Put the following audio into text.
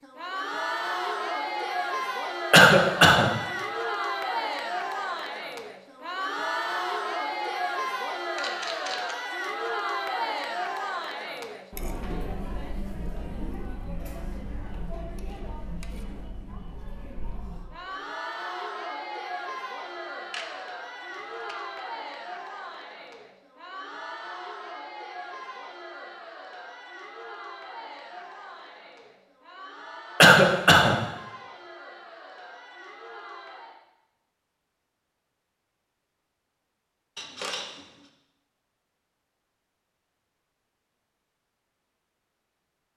(no speech)